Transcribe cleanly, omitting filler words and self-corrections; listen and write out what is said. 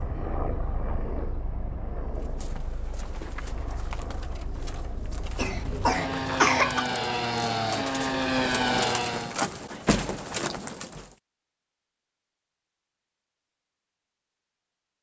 (no speech)